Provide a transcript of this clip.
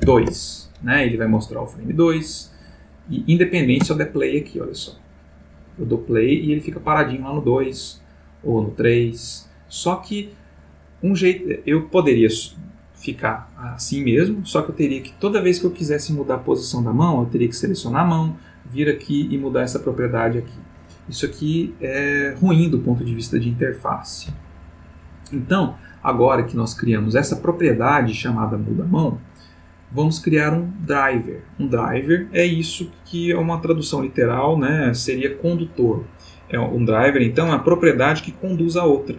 2, né? Ele vai mostrar o frame 2, e independente se eu der play aqui, olha só. Eu dou play e ele fica paradinho lá no 2 ou no 3. Só que um jeito, eu poderia ficar assim mesmo, só que eu teria que, toda vez que eu quisesse mudar a posição da mão, eu teria que selecionar a mão, vir aqui e mudar essa propriedade aqui. Isso aqui é ruim do ponto de vista de interface. Então, agora que nós criamos essa propriedade chamada muda-mão, vamos criar um driver. Um driver é isso que é uma tradução literal, né? Seria condutor. Um driver, então, é a propriedade que conduz a outra.